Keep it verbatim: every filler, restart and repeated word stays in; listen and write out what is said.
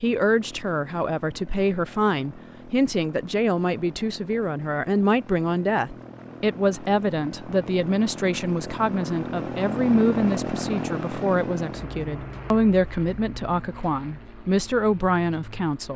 He urged her, however, to pay her fine, hinting that jail might be too severe on her and might bring on death. It was evident that the administration was cognizant of every move in this procedure before it was executed. Showing their commitment to Occoquan, Mister O'Brien of counsel